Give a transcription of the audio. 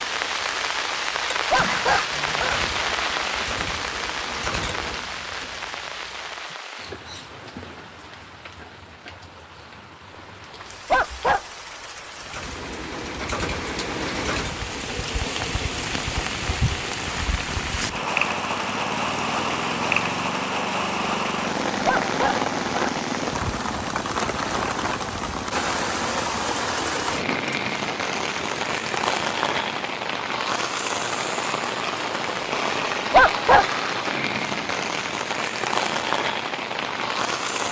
(no speech)